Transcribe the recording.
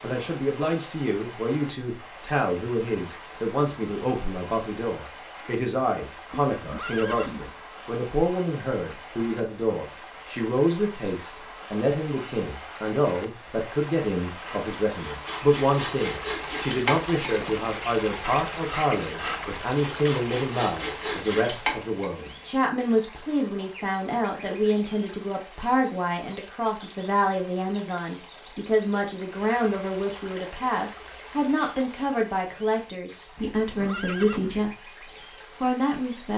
but I should be obliged to you were you to tell who it is that wants me to open my buffy door. It is I, Connachar, King of Ulster. When the poor woman heard who was at the door, she rose with haste, and led him the king, and all that could get in of his retinue. But one thing, she did not wish her to have either part or parley with any single little lad of the rest of the world. Chapman was pleased when he found out that we intended to go up Paraguay and across the valley of the Amazon, because much of the ground over which we were to pass had not been covered by collectors, the utterance of witty jests. For in that respect